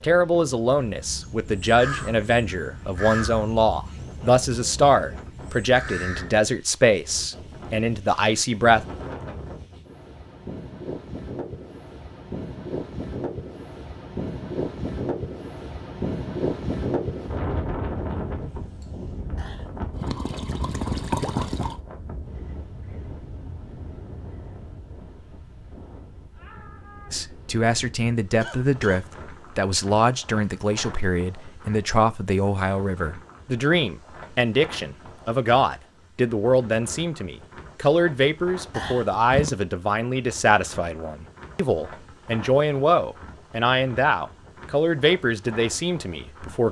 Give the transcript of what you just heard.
Terrible is aloneness with the judge and avenger of one's own law. Thus is a star projected into desert space and into the icy breath to ascertain the depth of the drift that was lodged during the glacial period in the trough of the Ohio River. The dream and diction of a god did the world then seem to me, colored vapors before the eyes of a divinely dissatisfied one. Evil and joy and woe, and I and thou, colored vapors did they seem to me before